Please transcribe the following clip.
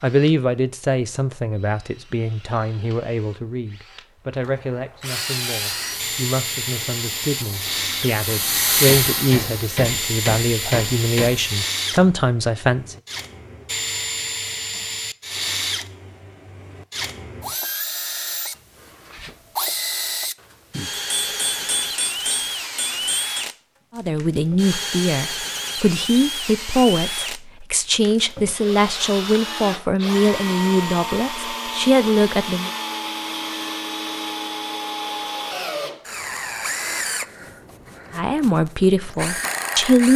I believe I did say something about its being time he were able to read, but I recollect nothing more. You must have misunderstood me, he added, willing to ease her descent to the valley of her humiliation. Sometimes I fancy. With a new fear. Could he, a poet, exchange the celestial windfall for a meal and a new doublet? She had looked at the I am more beautiful. She